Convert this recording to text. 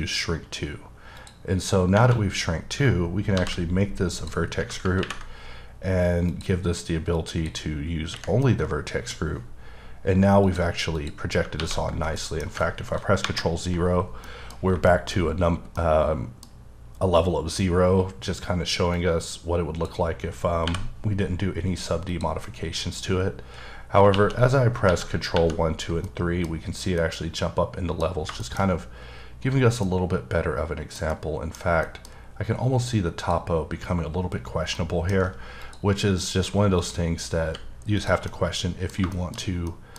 shrink to. And so now that we've shrank to, we can actually make this a vertex group and give this the ability to use only the vertex group. And now we've actually projected this on nicely. In fact, if I press Ctrl-0, we're back to a level of 0, just kind of showing us what it would look like if we didn't do any sub-D modifications to it. However, as I press Ctrl 1, 2, and 3, we can see it actually jump up into levels, just kind of giving us a little bit better of an example. In fact, I can almost see the topo becoming a little bit questionable here, which is just one of those things that you just have to question if you want to